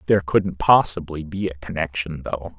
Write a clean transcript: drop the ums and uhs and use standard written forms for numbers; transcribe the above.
There couldn't possibly be a connection, though.